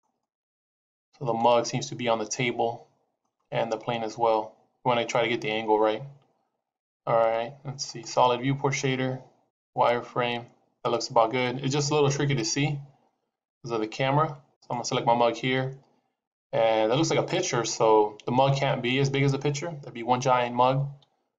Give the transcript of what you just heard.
So the mug seems to be on the table and the plane as well when I try to get the angle right. Alright, let's see, solid viewport shader, wireframe, that looks about good. It's just a little tricky to see because of the camera. So I'm going to select my mug here. And that looks like a picture, so the mug can't be as big as the picture. That'd be one giant mug.